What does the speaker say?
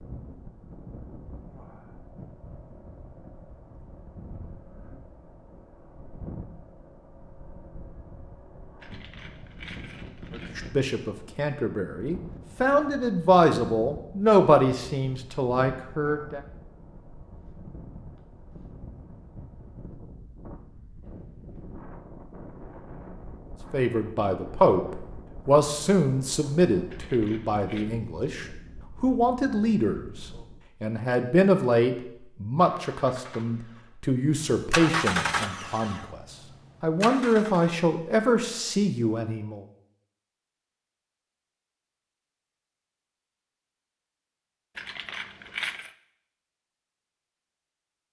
Bishop of Canterbury, found it advisable. Nobody seems to like her. Favored by the Pope, was soon submitted to by the English, who wanted leaders and had been of late much accustomed to usurpation and conquest. I wonder if I shall ever see you anymore.